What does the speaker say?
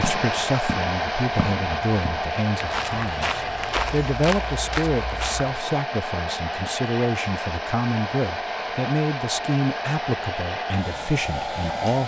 desperate suffering of the people had endured at the hands of foreigners, there developed a spirit of self-sacrifice and consideration for the common good that made the scheme applicable and efficient in all